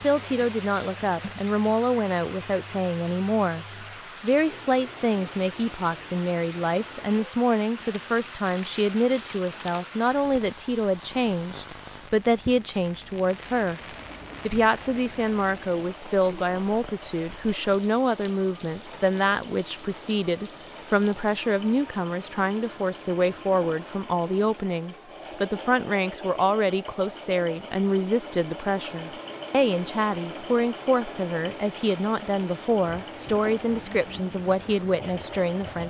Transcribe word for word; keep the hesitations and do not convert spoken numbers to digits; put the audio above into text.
Still Tito did not look up, and Romola went out without saying any more. Very slight things make epochs in married life, and this morning, for the first time, she admitted to herself not only that Tito had changed, but that he had changed towards her. The Piazza di San Marco was filled by a multitude who showed no other movement than that which proceeded from the pressure of newcomers trying to force their way forward from all the openings. But the front ranks were already close serried and resisted the pressure. Gay and chatty, pouring forth to her, as he had not done before, stories and descriptions of what he had witnessed during the French